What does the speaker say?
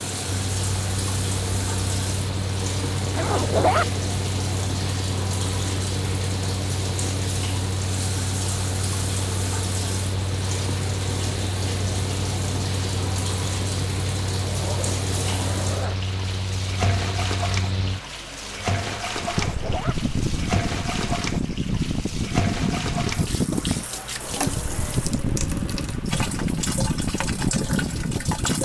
(no speech)